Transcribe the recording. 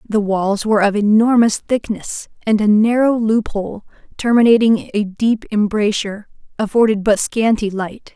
The walls were of enormous thickness, and a narrow loophole, terminating a deep embrasure, afforded but scanty light.